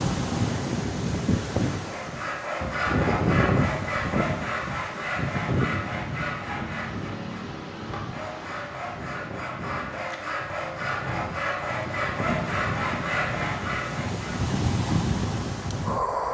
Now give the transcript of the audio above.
(no speech)